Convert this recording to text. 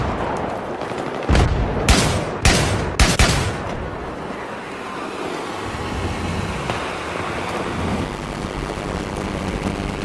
(no speech)